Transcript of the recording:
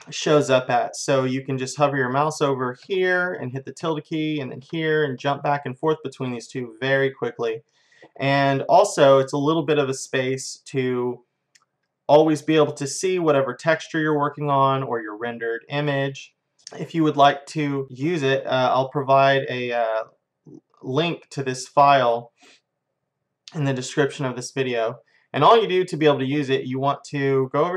shows up at. So you can just hover your mouse over here and hit the tilde key, and then here, and jump back and forth between these two very quickly. And also it's a little bit of a space to always be able to see whatever texture you're working on or your rendered image. If you would like to use it, I'll provide a link to this file in the description of this video. And all you do to be able to use it, you want to go over